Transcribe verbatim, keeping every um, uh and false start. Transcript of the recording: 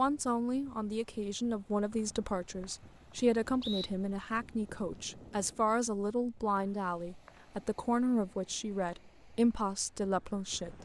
Once only, on the occasion of one of these departures, she had accompanied him in a hackney coach as far as a little blind alley, at the corner of which she read, Impasse de la Planchette.